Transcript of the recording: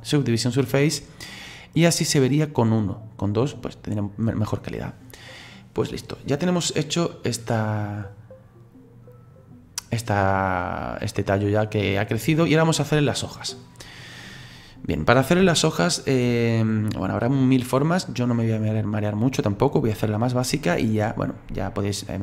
Subdivisión Surface. Y así se vería con 1. Con 2 pues tendría mejor calidad. Pues listo. Ya tenemos hecho este tallo ya que ha crecido. Y ahora vamos a hacer las hojas. Bien, para hacer las hojas, bueno, habrá 1000 formas. Yo no me voy a marear mucho tampoco. Voy a hacer la más básica y ya, bueno, ya podéis